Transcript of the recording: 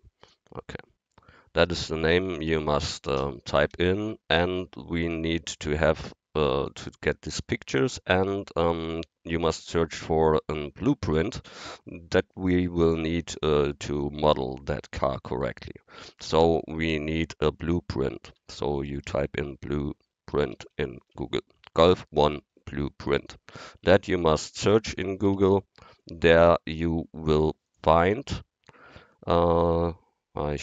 Okay, that is the name you must type in, and we need to have to get these pictures, and you must search for a blueprint that we will need to model that car correctly. So we need a blueprint. So you type in blueprint in Google, Golf 1 blueprint. That you must search in Google. There you will find I